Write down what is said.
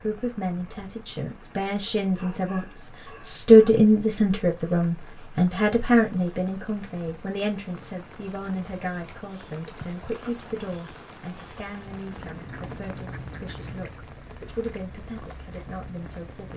A group of men in tattered shirts, bare shins and sabots stood in the centre of the room, and had apparently been in conclave when the entrance of Yvonne and her guide caused them to turn quickly to the door and to scan the newcomers with a furtive, suspicious look, which would have been pathetic had it not been so full.